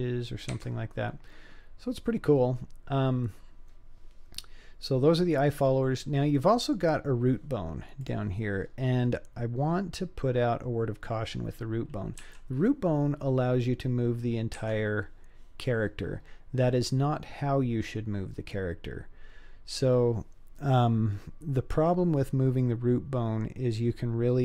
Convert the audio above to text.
or something like that. So it's pretty cool. So those are the iFollowers. Now you've also got a root bone down here, and I want to put out a word of caution with the root bone. The root bone allows you to move the entire character. That is not how you should move the character. So the problem with moving the root bone is you can really